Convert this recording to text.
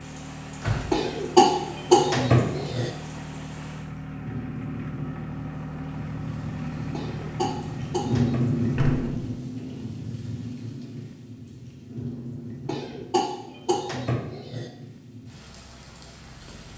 (no speech)